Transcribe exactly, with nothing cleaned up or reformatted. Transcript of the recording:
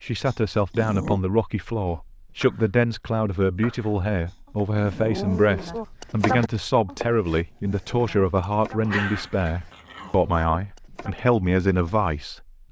She sat herself down upon the rocky floor, shook the dense cloud of her beautiful hair over her face and breast, and began to sob terribly in the torture of a heart-rending despair. Caught my eye, and held me as in a vice.